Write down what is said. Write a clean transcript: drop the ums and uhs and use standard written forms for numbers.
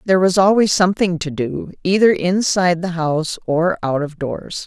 There was always something to do, either inside the house or out of doors.